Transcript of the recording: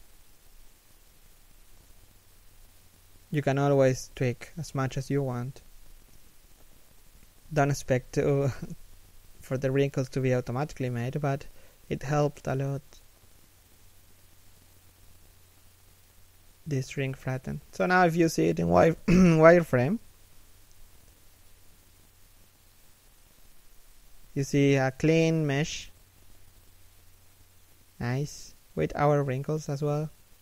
You can always take as much as you want. Don't expect for the wrinkles to be automatically made, but it helped a lot. This ring flattened. So now if you see it in wireframe, you see a clean mesh. Nice. With our wrinkles as well.